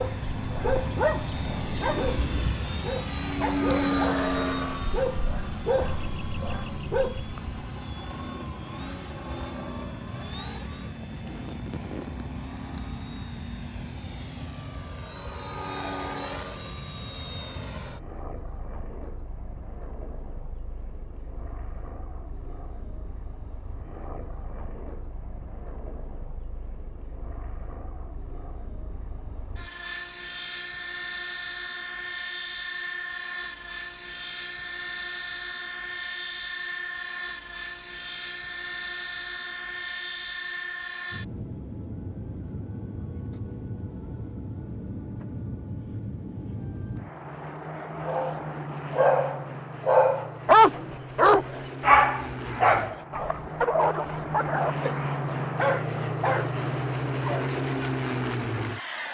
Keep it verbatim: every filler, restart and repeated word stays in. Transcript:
(no speech)